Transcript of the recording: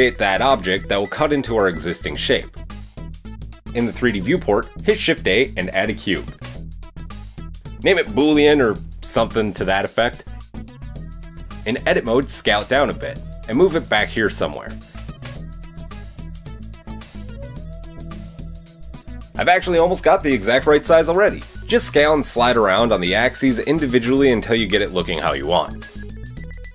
Hit that object that will cut into our existing shape. In the 3D viewport, hit Shift-A and add a cube. Name it Boolean or something to that effect. In edit mode, scale it down a bit, and move it back here somewhere. I've actually almost got the exact right size already. Just scale and slide around on the axes individually until you get it looking how you want.